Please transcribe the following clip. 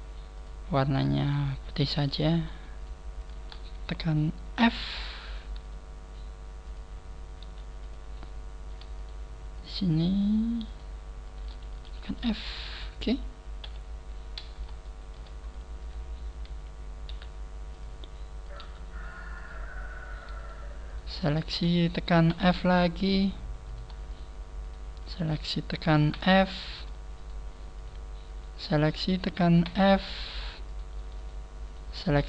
warnanya putih saja, tekan F. Di sini tekan F. Oke. Seleksi, tekan F lagi. Seleksi, tekan F. Seleksi, tekan F. Seleksi